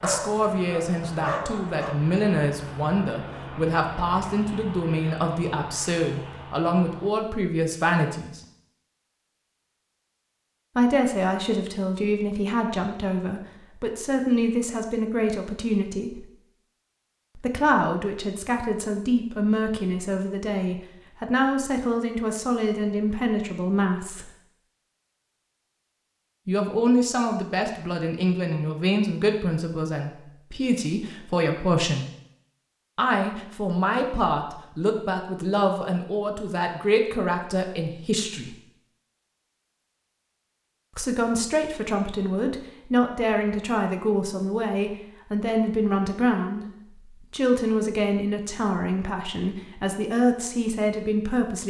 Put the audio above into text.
A score of years hence that too that milliners wonder will have passed into the domain of the absurd, along with all previous vanities. I dare say I should have told you even if he had jumped over, but certainly this has been a great opportunity. The cloud, which had scattered so deep a murkiness over the day, had now settled into a solid and impenetrable mass. You have only some of the best blood in England in your veins of good principles and piety for your portion. I, for my part, look back with love and awe to that great character in history. X had gone straight for Trumpeton Wood, not daring to try the gorse on the way, and then had been run to ground. Chiltern was again in a towering passion, as the earths, he said, had been purposely